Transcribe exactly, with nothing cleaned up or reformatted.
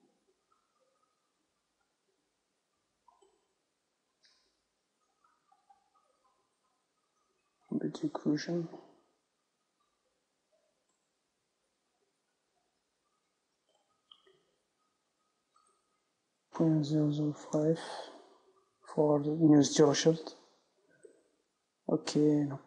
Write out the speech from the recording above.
Bitte grüßen. zero zero five for the news Jorshut. Okay, no